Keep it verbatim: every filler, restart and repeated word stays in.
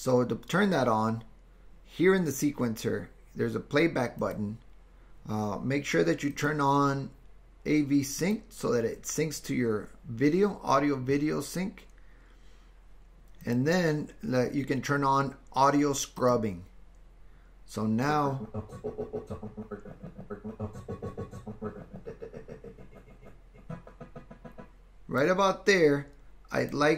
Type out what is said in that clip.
So to turn that on, here in the sequencer, there's a playback button. Uh, make sure that you turn on A V sync so that it syncs to your video, audio video sync. And then uh, you can turn on audio scrubbing. So now right about there, I'd like